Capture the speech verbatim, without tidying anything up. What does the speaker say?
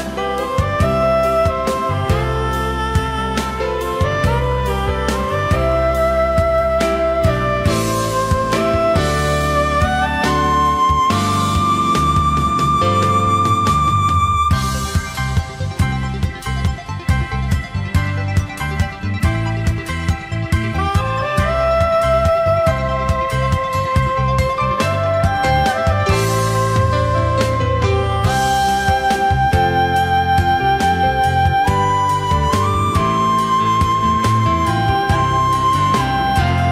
(no speech)